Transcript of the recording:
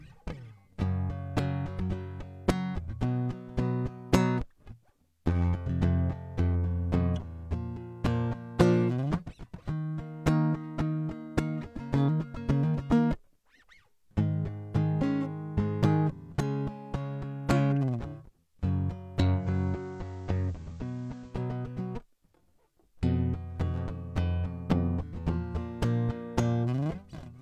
(no speech)